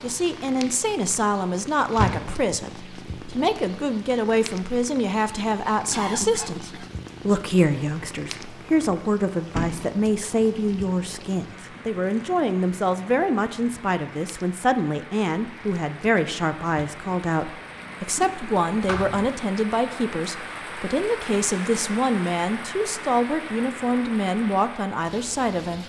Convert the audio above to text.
You see, an insane asylum is not like a prison. To make a good getaway from prison, you have to have outside assistance. Look here, youngsters. Here's a word of advice that may save you your skins. They were enjoying themselves very much in spite of this when suddenly Anne, who had very sharp eyes, called out, "Except one, they were unattended by keepers, but in the case of this one man, 2 stalwart uniformed men walked on either side of him.